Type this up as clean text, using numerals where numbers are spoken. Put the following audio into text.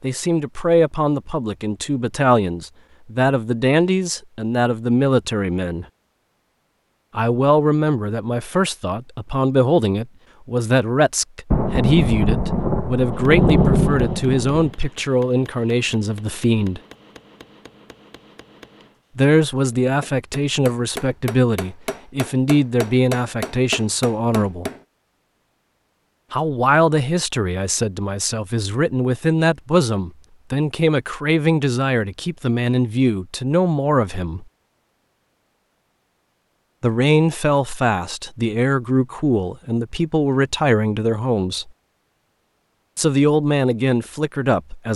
They seem to prey upon the public in 2 battalions, that of the dandies and that of the military men. I well remember that my first thought, upon beholding it, was that Retzk, had he viewed it, would have greatly preferred it to his own pictorial incarnations of the fiend. Theirs was the affectation of respectability, if indeed there be an affectation so honorable. How wild a history, I said to myself, is written within that bosom! Then came a craving desire to keep the man in view, to know more of him. The rain fell fast, the air grew cool, and the people were retiring to their homes. So the old man again flickered up, as